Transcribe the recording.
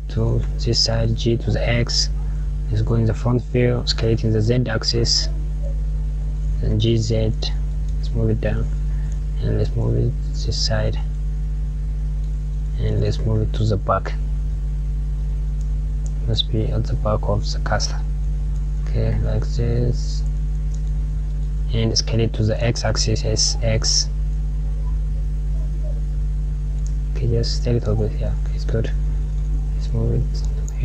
to this side, G to the X is going the front view, skeleton the Z axis, then GZ, let's move it down, and let's move it this side, and let's move it to the back. Must be at the back of the castle. Okay, like this, and scale it to the X axis as X. Okay, just stay a little bit, yeah, okay, it's good. Let's move it